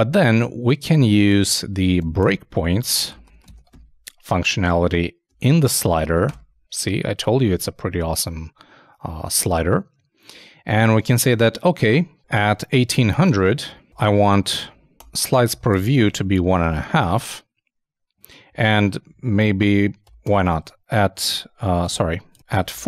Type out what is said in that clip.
But then we can use the breakpoints functionality in the slider. See, I told you it's a pretty awesome slider. And we can say that, okay, at 1800, I want slides per view to be 1.5. And maybe, why not, at 4